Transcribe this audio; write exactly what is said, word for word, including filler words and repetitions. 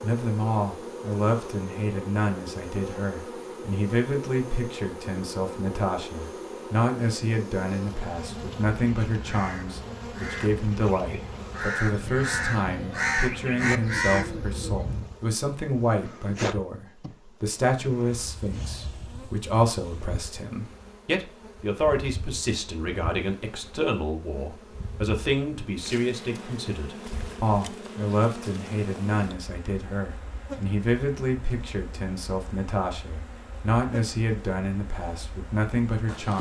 Loved them all, or loved and hated none as I did her, and he vividly pictured to himself Natasha, not as he had done in the past, with nothing but her charms, which gave him delight, but for the first time picturing to himself her soul. It was something white by the door, the statueless Sphinx, which also oppressed him. Yet the authorities persist in regarding an external war as a thing to be seriously considered. All, or loved and hated none as I did her, and he vividly pictured to himself Natasha, not as he had done in the past, with nothing but her charms.